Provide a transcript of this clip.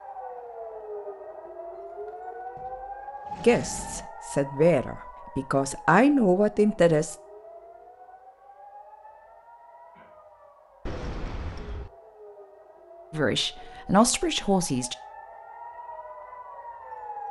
Guests, said Vera, because I know what interests. An ostrich horse is